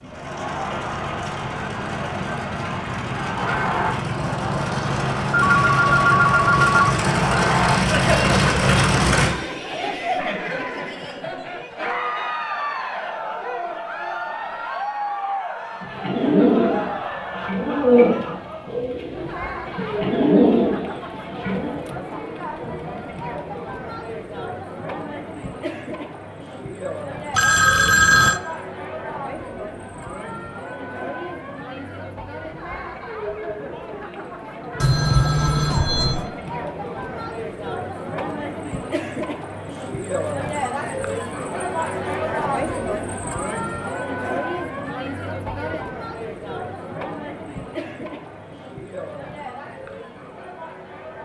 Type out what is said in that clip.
(no speech)